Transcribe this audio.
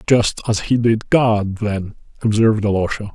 just as he did God then, observed Elisha.